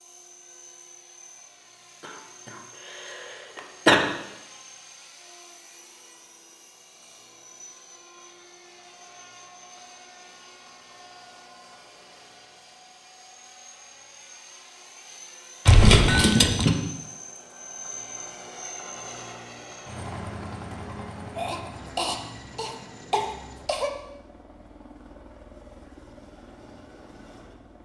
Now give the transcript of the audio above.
(no speech)